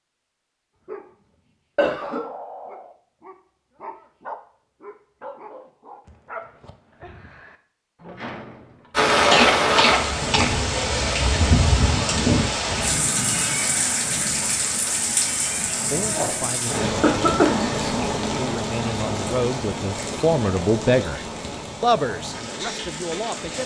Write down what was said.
Remaining on the road with the formidable beggar. Lovers, the rest of you aloft,